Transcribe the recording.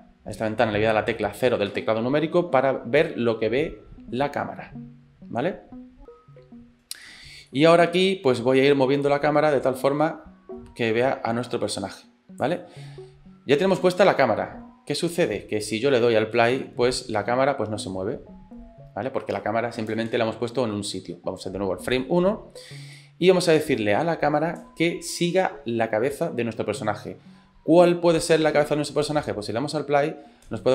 A esta ventana le voy a dar la tecla 0 del teclado numérico para ver lo que ve la cámara, ¿vale? Y ahora aquí pues voy a ir moviendo la cámara de tal forma que vea a nuestro personaje, ¿vale? Ya tenemos puesta la cámara. ¿Qué sucede? Que si yo le doy al play, pues la cámara pues no se mueve, ¿vale? Porque la cámara simplemente la hemos puesto en un sitio. Vamos a ir de nuevo al frame 1 y vamos a decirle a la cámara que siga la cabeza de nuestro personaje. ¿Cuál puede ser la cabeza de nuestro personaje? Pues si le damos al play, nos puede